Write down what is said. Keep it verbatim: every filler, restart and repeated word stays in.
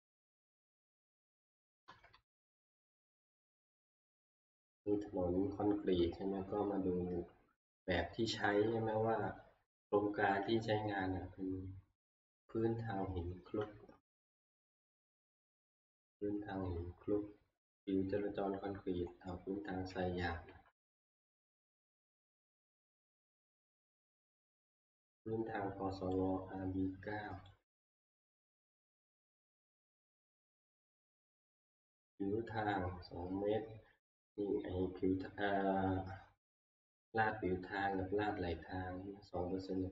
คือถนนคอนกรีตใช่ไหมก็มาดูแบบที่ใช้ใช่ไหมว่าโครงการที่ใช้งานเป็นพื้นทางหินคลุกพื้นทางหินคลุกผิวจราจรคอนกรีตเอาพื้นทางทรายหยาบพื้นทางกสว อาร์ บี เก้า ผิวทางสองเมตรนี่ไอผิวลาดผิวทางกับลาดไหลทาง สองเปอร์เซ็นต์